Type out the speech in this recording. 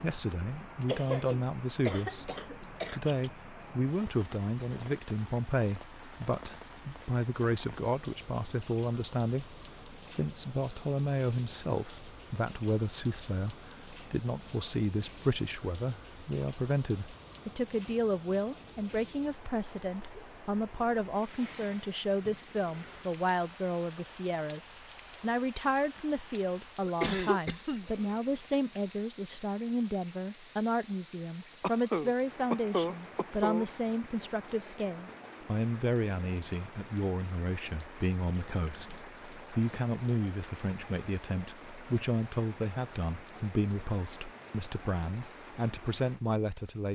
Yesterday, we dined on Mount Vesuvius. Today, we were to have dined on its victim, Pompeii, but, by the grace of God, which passeth all understanding, since Bartolomeo himself, that weather soothsayer, did not foresee this British weather, we are prevented. It took a deal of will and breaking of precedent on the part of all concerned to show this film, The Wild Girl of the Sierras, and I retired from the field a long time. But now this same Eggers is starting in Denver an art museum from its very foundations, but on the same constructive scale. I am very uneasy at your and Horatia being on the coast, for you cannot move if the French make the attempt, which I am told they have done and been repulsed. Mr. Brand, and to present my letter to Lady